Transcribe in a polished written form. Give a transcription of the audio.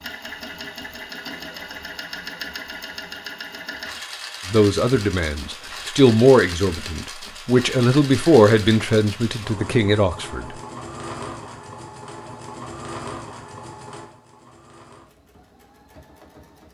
Those other demands, still more exorbitant, which a little before had been transmitted to the king at Oxford.